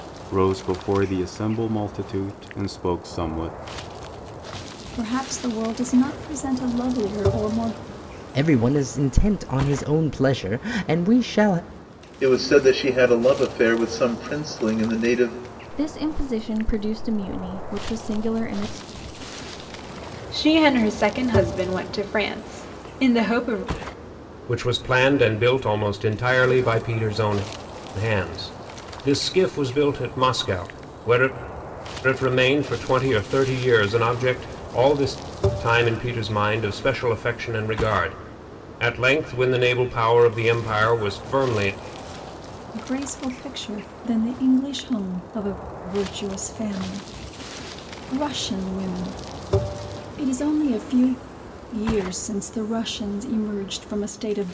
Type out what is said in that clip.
rose before the assembled multitude and spoke somewhat. Perhaps the world does not present a lovelier or more... Everyone is intent on his own pleasure, and we shall... It was said that she had a love affair with some princeling in the native... This imposition produced a mutiny, which was singular in its... She and her second husband went to France, in the hope of... Which was planned and built almost entirely by Peter's own hands. This skiff was built at Moscow, where it remained for 20 or 30 years, an object all this time in Peter's mind of special affection and regard. At length, when the naval power of the empire was firmly... A graceful picture than the English home of a virtuous family. Russian women. It is only a few years since the Russians emerged from a state of